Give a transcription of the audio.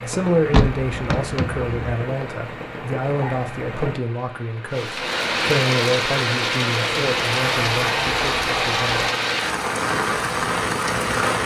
Similar inundation also occurred in Atalanta, the island off the Opuntian Locrian coast, carrying away part of the Athenian fort and ramping north to the coast of the